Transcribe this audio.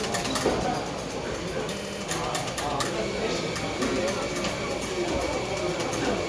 (no speech)